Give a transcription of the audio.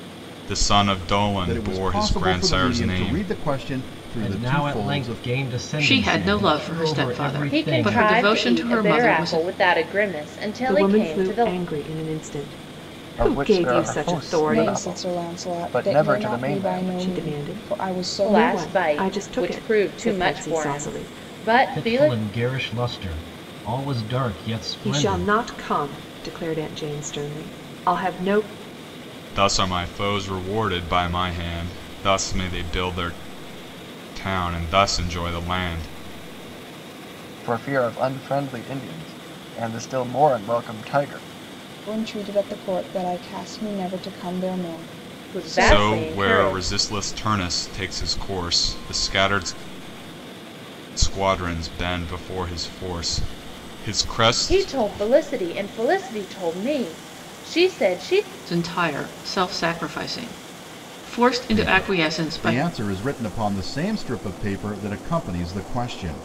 The son of Dolan bore his grandsires' name. To read the question through the now at length gained ascendancy. She had no love for her stepfather, but her devotion to her mother was without a grimace until he came to the angry in an instant. Who gave you such authority? But never to the mainland, she demanded. I was so last bite, I just took which proved too much for him. But fitful and garish luster, all was dark yet splendid. He shall not come, declared Aunt Jane sternly. I'll have no... Thus are my foes rewarded by my hand. Thus may they build their town, and thus enjoy the land. For fear of unfriendly Indians, and the still more unwelcome tiger. Entreated at the court that I cast me never to come there more. So, where resistless Turnus takes his course, the scattered squadrons bend before his force. His crest... He told Felicity, and Felicity told me. She said she... entire, self-sacrificing. Forced into acquiescence by... The answer is written upon the same strip of paper that accompanies the question.